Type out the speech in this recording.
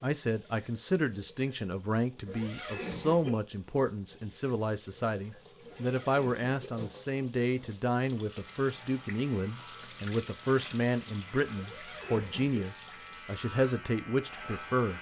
I said, I consider distinction of rank to be of so much importance in civilized society, that if I were asked on the same day to dine with the first Duke in England, and with the first man in Britain for genius, I should hesitate which to prefer.